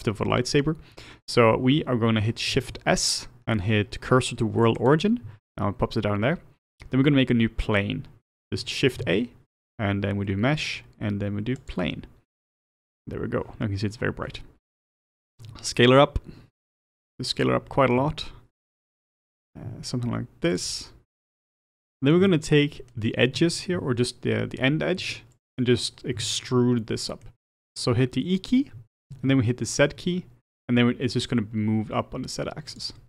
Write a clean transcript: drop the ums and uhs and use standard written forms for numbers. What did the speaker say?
of a lightsaber. So we are going to hit Shift S and hit Cursor to World Origin. Now it pops it down there. Then we're going to make a new plane. Just Shift A, and then we do Mesh, and then we do Plane. There we go. Now you can see it's very bright. Scale her up. Scale her up quite a lot. Something like this. Then we're going to take the edges here, or just the end edge, and just extrude this up. So hit the E key, and then we hit the Z key, and then it's just going to move up on the Z axis.